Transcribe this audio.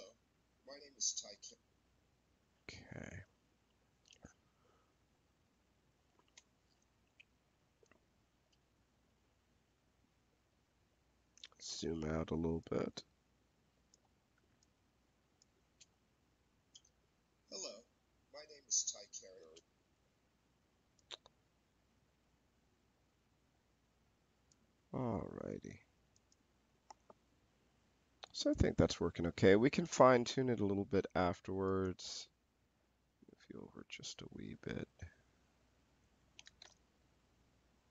My name is Ty Kim. Okay. Zoom out a little bit. Hello, my name is Ty Carrier. Alrighty. So I think that's working okay. We can fine tune it a little bit afterwards. Move you over just a wee bit.